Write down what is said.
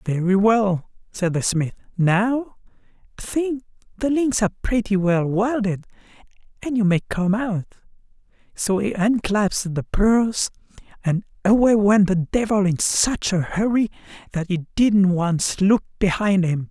"Very well," said the smith. "Now, I think the links are pretty well welded, and you may come out." So he unclasped the pearls, and away went the devil in such a hurry that he didn't once look behind him.